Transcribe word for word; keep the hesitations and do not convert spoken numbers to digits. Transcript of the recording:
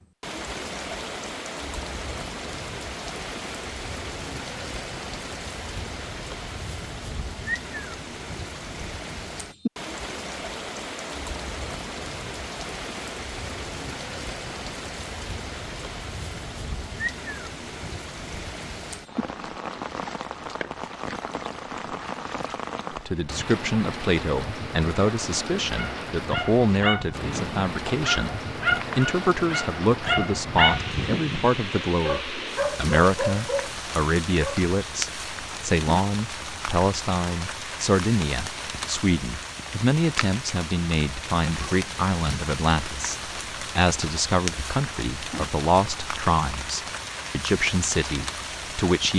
To the description of Plato, and without a suspicion that the whole narrative is a fabrication, interpreters have looked for the spot in every part of the globe: America, Arabia Felix, Ceylon, Palestine, Sardinia, Sweden, as many attempts have been made to find the great island of Atlantis, as to discover the country of the lost tribes, Egyptian city, to which he